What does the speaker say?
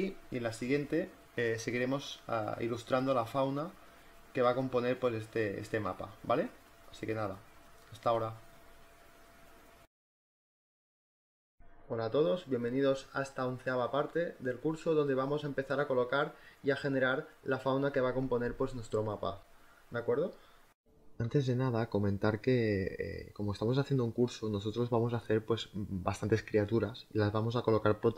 Y en la siguiente seguiremos ilustrando la fauna que va a componer pues este mapa, ¿vale? Así que nada, hasta ahora. Hola a todos, bienvenidos a esta 11ª parte del curso donde vamos a empezar a colocar y a generar la fauna que va a componer pues nuestro mapa, ¿de acuerdo? Antes de nada, comentar que como estamos haciendo un curso, nosotros vamos a hacer pues bastantes criaturas y las vamos a colocar por